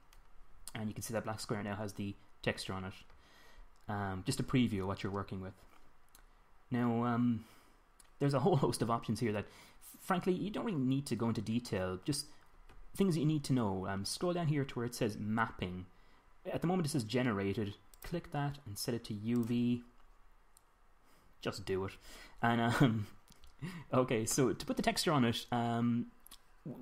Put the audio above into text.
And you can see that black square now has the texture on it. Just a preview of what you're working with. Now, there's a whole host of options here that, frankly, you don't really need to go into detail. Just things that you need to know. Scroll down here to where it says mapping. At the moment it says generated. Click that and set it to UV. Just do it. And okay, so to put the texture on it,